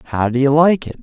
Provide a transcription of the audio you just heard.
How do you like it?